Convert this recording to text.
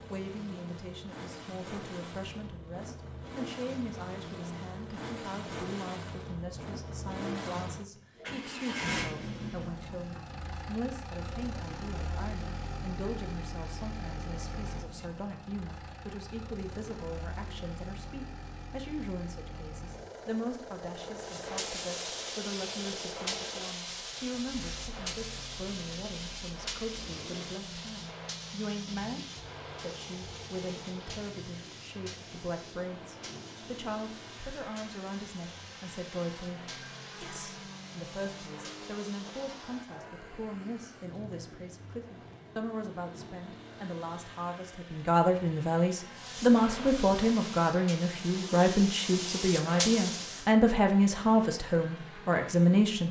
waving the invitation of his porter to refreshment and rest, and shading his eyes with his hand to keep out the blue-eyed Clytemnestra's silent glances, he excused himself, and went home. Mliss had a faint idea of Ardan, indulging herself sometimes in a species of sardonic humour, which was equally visible in her actions and her speech. As usual in such cases, the most audacious and self-possessed were the lucky recipients of the honour. He remembered Second Bishop Burleigh Waddington as coaxing with his left hand. "You ain't mad?" said she, with an interrogative shake of the black braids. The child put her arms around his neck, and said joyfully, "Yes!" In the first place, there was an enforced contrast with poor Mliss in all this praise of Clifford. Summer was about spent, and the last harvest had been gathered in the valleys. The master bethought him of gathering in a few ripened shoots of the young idea, and of having his harvest home, or examination.